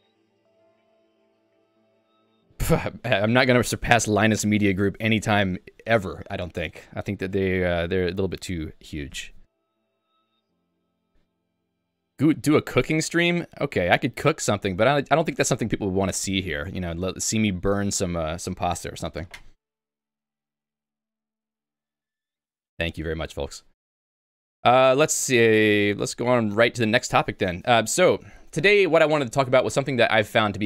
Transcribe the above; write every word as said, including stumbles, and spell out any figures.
I'm not going to surpass Linus Media Group anytime ever, I don't think. I think that they, uh, they're a little bit too huge. Do a cooking stream? Okay, I could cook something, but I, I don't think that's something people would want to see here. You know, let, see me burn some uh, some pasta or something. Thank you very much, folks. Uh, let's see. Let's go on right to the next topic then. Uh, so today, what I wanted to talk about was something that I've found to be